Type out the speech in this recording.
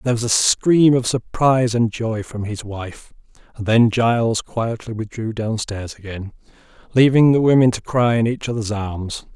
There was a scream of surprise and joy from his wife, and then Giles quietly withdrew downstairs again, leaving the women to cry in each other's arms.